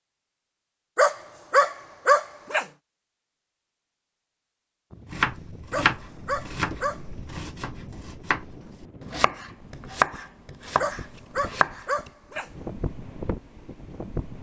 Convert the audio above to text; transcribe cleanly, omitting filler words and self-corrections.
(no speech)